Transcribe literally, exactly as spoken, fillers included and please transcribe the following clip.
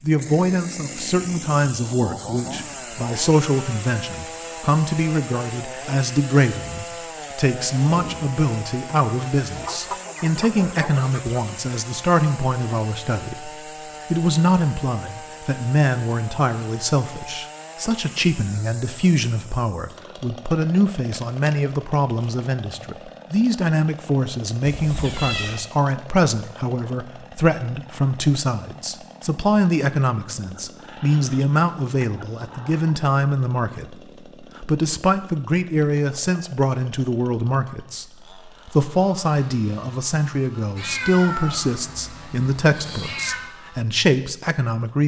The avoidance of certain kinds of work which, by social convention, come to be regarded as degrading, takes much ability out of business. In taking economic wants as the starting point of our study, it was not implied that men were entirely selfish. Such a cheapening and diffusion of power would put a new face on many of the problems of industry. These dynamic forces making for progress are at present, however, threatened from two sides. Supply in the economic sense means the amount available at the given time in the market. But despite the great area since brought into the world markets, the false idea of a century ago still persists in the textbooks and shapes economic reasoning.